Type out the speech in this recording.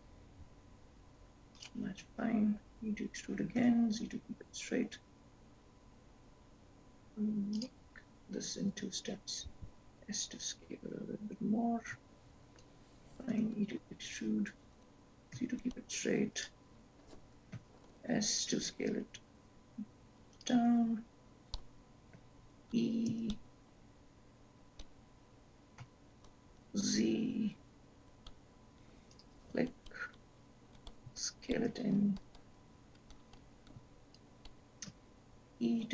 Match fine. Need to extrude again. Z to keep it straight. Make this in 2 steps. S to scale a little bit more. Fine. E to extrude. Z to keep it straight. S to scale it down. E. Z. Click. Scale it in. E